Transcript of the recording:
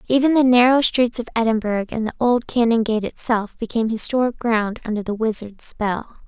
Even the narrow streets of Edinburgh and the old Cannon Gate itself became historic ground under the wizard's spell.